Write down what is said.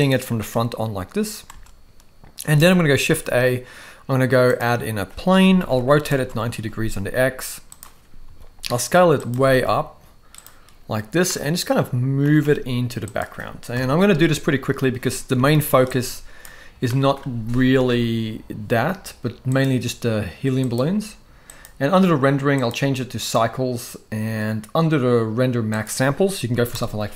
it from the front on like this. And then I'm going to go Shift A. I'm going to go add in a plane. I'll rotate it 90 degrees on the X. I'll scale it way up like this and just kind of move it into the background. And I'm going to do this pretty quickly because the main focus is not really that, but mainly just the helium balloons. And under the rendering, I'll change it to cycles, and under the render max samples, you can go for something like